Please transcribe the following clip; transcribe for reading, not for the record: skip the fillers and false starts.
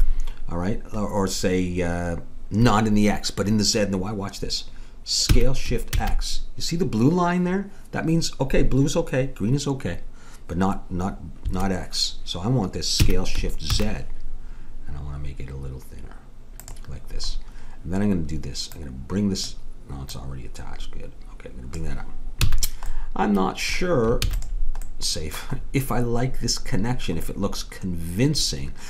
All right, or say not in the X, but in the Z and the Y. Watch this. Scale Shift X. You see the blue line there? That means, okay, blue is okay, green is okay, but not X. So I want this Scale Shift Z, and I want to make it a little thinner, like this. And then I'm going to do this. I'm going to bring this, no, it's already attached, good. Okay, I'm going to bring that up. I'm not sure, safe, if I like this connection, if it looks convincing.